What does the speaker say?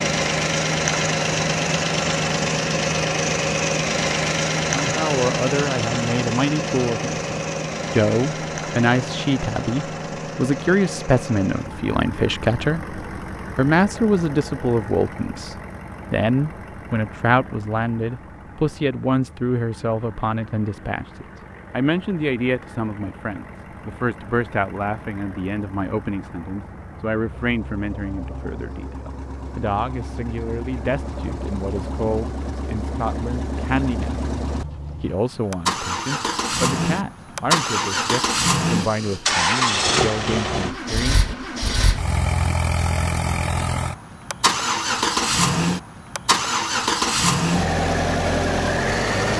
Somehow or other, I have made a mighty fool of him. Joe, a nice she-tabby, was a curious specimen of feline fish catcher. Her master was a disciple of Walton's. Then, when a trout was landed, Pussy at once threw herself upon it and dispatched it. I mentioned the idea to some of my friends. The first burst out laughing at the end of my opening sentence, so I refrained from entering into further detail. The dog is singularly destitute in what is called, in Scotland, candy catcher. He also wanted patience, but the cat, armed with this gift, combined with time and skill gained from experience,